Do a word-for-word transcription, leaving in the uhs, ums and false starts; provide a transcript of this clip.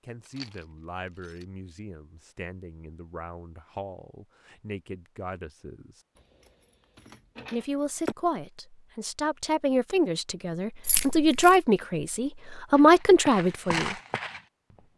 can see them, library, museum, standing in the round hall, naked goddesses. And if you will sit quiet and stop tapping your fingers together until you drive me crazy, I might contrive it for you.